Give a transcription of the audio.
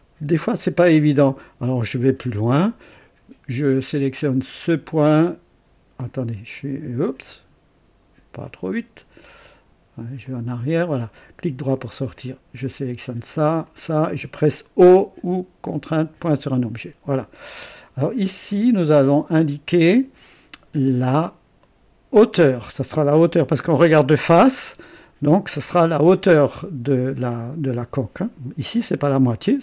Des fois, c'est pas évident. Alors, je vais plus loin. Je sélectionne ce point. Attendez, oups, pas trop vite. Je vais en arrière, voilà. Clic droit pour sortir. Je sélectionne ça, et je presse O ou contrainte point sur un objet. Voilà. Alors ici, nous allons indiquer la hauteur. Ça sera la hauteur parce qu'on regarde de face. Donc, ce sera la hauteur de la coque. Ici, ce n'est pas la moitié,